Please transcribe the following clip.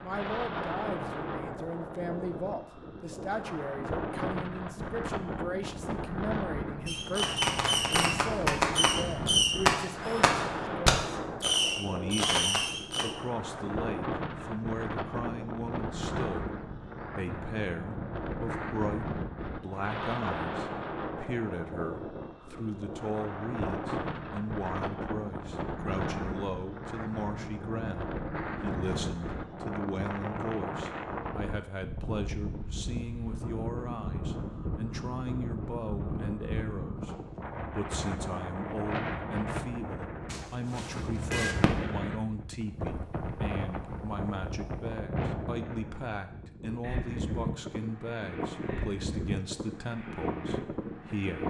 My lord Dives remains are in the family vault. The statuaries are cutting an inscription graciously commemorating his birthday in the soil of his heir, who is disposed of his grace. One evening, across the lake from where the crying woman stood, a pair of bright black eyes peered at her through the tall reeds and wild rice. Crouching low to the marshy ground, he listened to the wailing voice. I have had pleasure seeing with your eyes and trying your bow and arrows, but since I am old and feeble, I much prefer my own teepee and my magic bags, tightly packed in all these buckskin bags placed against the tent poles. He added,